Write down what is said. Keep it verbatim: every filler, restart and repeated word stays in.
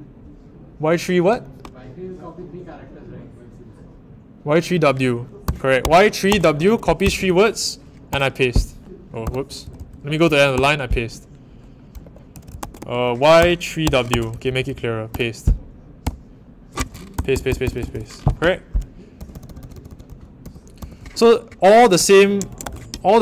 Y three what? Y three will copy three characters, right? Y three W. Correct. Y three W copies three words and I paste. Oh, whoops. Let me go to the end of the line, I paste. Uh, Y three W. Okay, make it clearer. Paste. Paste, paste, paste, paste, paste. Correct? So all the same